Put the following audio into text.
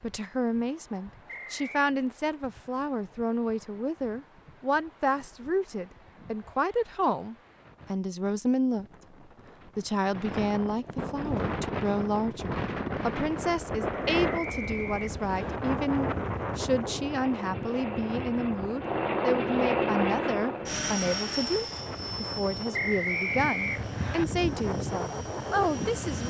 But to her amazement she found, instead of a flower thrown away to wither, one fast rooted and quite at home; and as Rosamond looked, the child began, like the flower, to grow larger. A princess is able to do what is right, even should she unhappily be in a mood that would make another unable to do it before it has really begun, and say to yourself, "Oh, this is